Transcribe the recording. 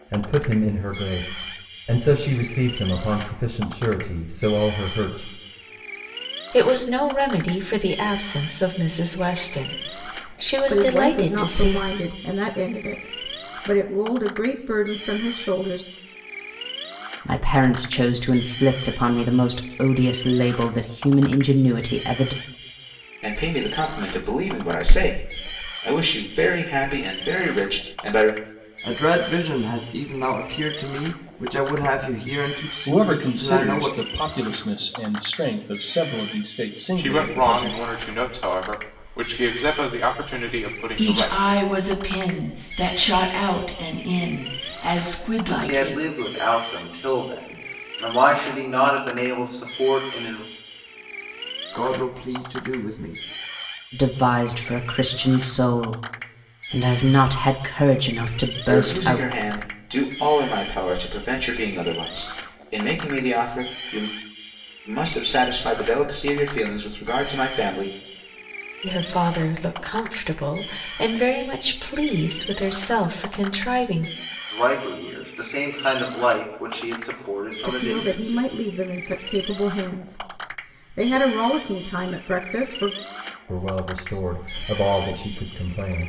and put him in her grace. And so she received him upon sufficient surety, so all her hurts. It was no remedy for the absence of Mrs. Weston. She was delighted to see. And that ended it. But it rolled a great burden from his shoulders. My parents chose to inflict upon me the most odious label that human ingenuity ever did. And pay me the compliment of believing what I say. I wish you very happy and very rich, and A dread vision has even now appeared to me, which I would have you hear and keep secret. Whoever considers the populousness and strength of several of these states singly... She went wrong in 1 or 2 notes, however, which gave Zeppa the opportunity of putting each eye was a pin that shot out and in, as squid-like. He had lived without them till then, and why should he not have been able to support in his... God will please to do with me. Devised for a Christian soul, and I have not had courage enough to boast out. Your hand, do all in my power to prevent your being otherwise. In making me the offer, you must have satisfied the delicacy of your feelings with regard to my family. Her father looked comfortable and very much pleased with herself for contriving. Riper years, the same kind of life which he had supported from his youth. That he might leave them in such capable hands. They had a rollicking time at breakfast, were well restored of all that she could complain.